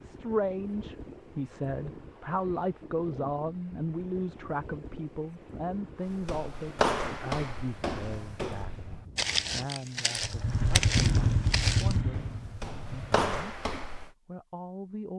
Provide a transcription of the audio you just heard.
"Strange," he said, "how life goes on, and we lose track of people, and things alter. I'd be very sad, and after such a long wonder, where all the